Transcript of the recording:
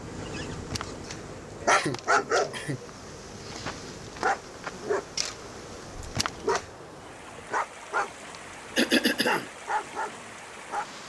(no speech)